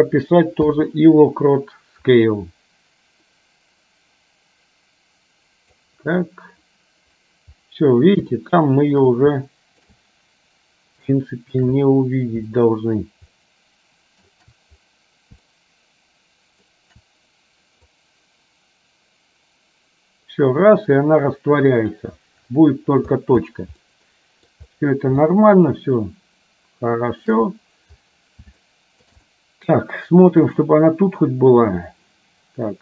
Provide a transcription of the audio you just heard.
описать тоже Illocrot Scale. Так. Все, видите, там мы ее уже, в принципе, не увидеть должны. Все, раз, и она растворяется. Будет только точка. Все это нормально, все хорошо. Так, смотрим, чтобы она тут хоть была. Так,